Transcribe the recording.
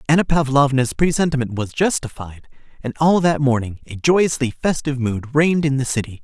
Anna Pavlovna's presentiment was justified, and all that morning a joyously festive mood reigned in the city.